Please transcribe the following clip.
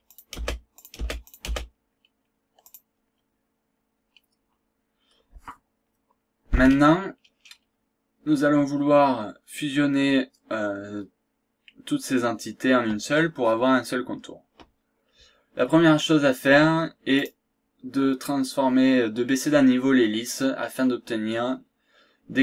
Maintenant, nous allons vouloir fusionner toutes ces entités en une seule pour avoir un seul contour. La première chose à faire est de baisser d'un niveau l'hélice afin d'obtenir